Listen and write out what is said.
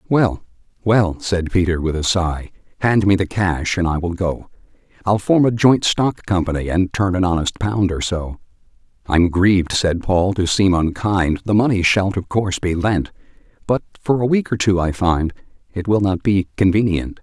"Well, well," said Peter with a sigh. "Hand me the cash and I will go. I'll form a joint stock company and turn an honest £1 or so." "I'm grieved," said Paul, "to seem unkind. The money shall of course be lent, but for a week or two I find it will not be convenient."